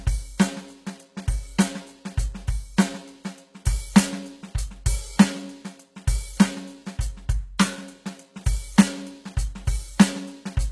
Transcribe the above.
(no speech)